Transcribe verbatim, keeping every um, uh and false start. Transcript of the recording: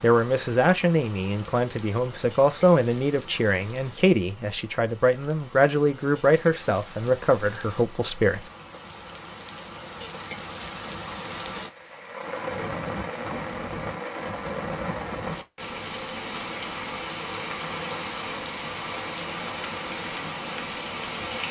There were Missus Ash and Amy, inclined to be homesick also and in need of cheering, and Katy, as she tried to brighten them, gradually grew bright herself and recovered her hopeful spirit.